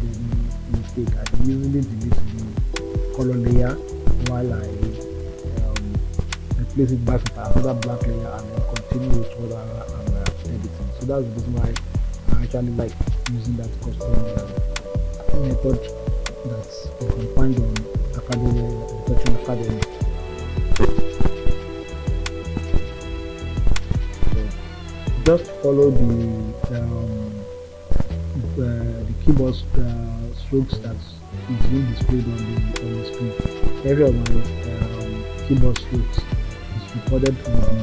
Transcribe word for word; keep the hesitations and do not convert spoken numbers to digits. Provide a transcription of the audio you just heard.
any mistake. I've been using it to color layer while I um, replace it back with another black layer and then continue with what I'm uh, editing. So that's the reason why I actually like using that custom uh, method that you can find on Academy, Detection Academy. So just follow the um, uh, the keyboard uh, strokes that is being displayed on the on the screen. Every of my um, keyboard strokes is recorded on the